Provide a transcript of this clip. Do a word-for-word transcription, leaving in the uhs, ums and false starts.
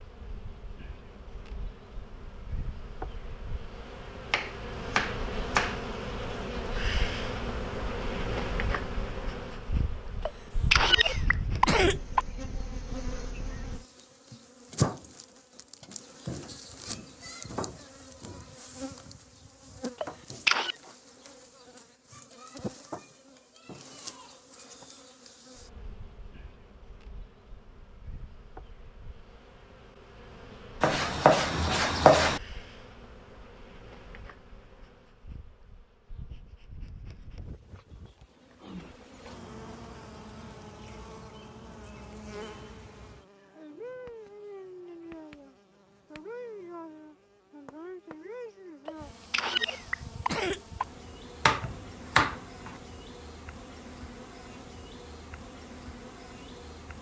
(no speech)